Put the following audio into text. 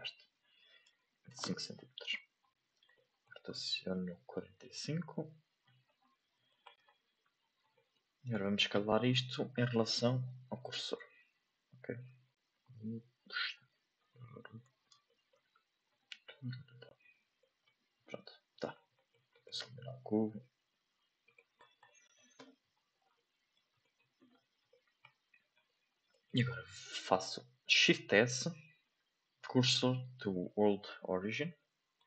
5 centímetros. Particiono 45. E agora vamos escalar isto em relação ao cursor. Ok? Pronto, tá. Posso eliminar o cubo. E agora faço Shift S, cursor to World Origin.